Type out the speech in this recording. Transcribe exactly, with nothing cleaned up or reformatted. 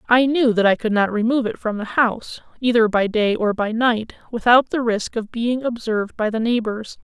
I knew that I could not remove it from the house, either by day or by night, without the risk of being observed by the neighbors.